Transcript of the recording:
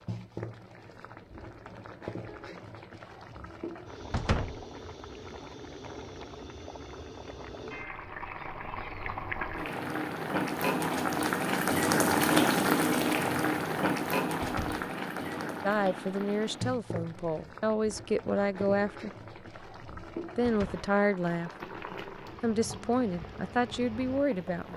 Dive for the nearest telephone pole. I always get what I go after. Then with a tired laugh, I'm disappointed. I thought you'd be worried about me.